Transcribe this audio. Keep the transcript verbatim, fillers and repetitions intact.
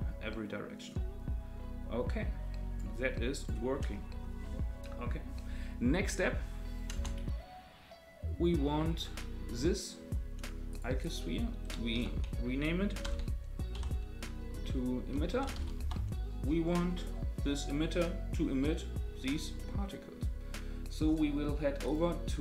every direction. Okay, that is working. Okay, next step, we want this icosphere, we rename it to emitter. We want this emitter to emit these particles. So we will head over to